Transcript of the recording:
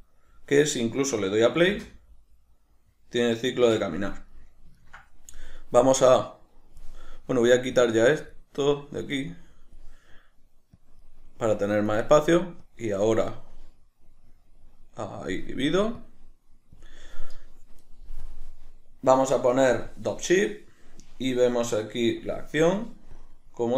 que si incluso le doy a play, tiene el ciclo de caminar. Vamos a... Bueno, voy a quitar ya esto de aquí para tener más espacio. Y ahora ahí divido. Vamos a poner Dropshift y vemos aquí la acción.